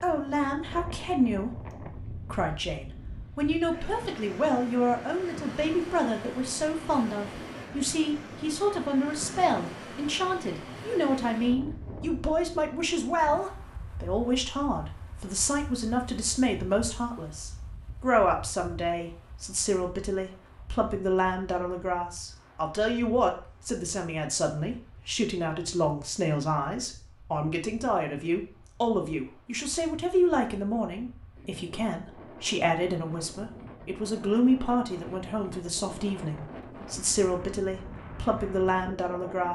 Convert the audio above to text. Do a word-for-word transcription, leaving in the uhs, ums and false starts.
Oh, lamb, how can you? Cried Jane, when you know perfectly well you're our own little baby brother that we're so fond of. You see, he's sort of under a spell, enchanted, you know what I mean. You boys might wish as well. They all wished hard, for the sight was enough to dismay the most heartless. Grow up some day, said Cyril bitterly, plumping the lamb down on the grass. I'll tell you what, said the Psammead suddenly, shooting out its long snail's eyes. I'm getting tired of you, all of you. You shall say whatever you like in the morning, if you can, she added in a whisper. It was a gloomy party that went home through the soft evening, said Cyril bitterly, plumping the lamb down on the grass.